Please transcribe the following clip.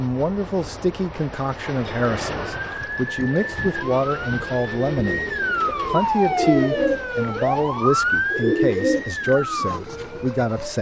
wonderful sticky concoction of heresies, which you mixed with water and called lemonade. Plenty of tea and a bottle of whiskey, in case, as George said, we got upset.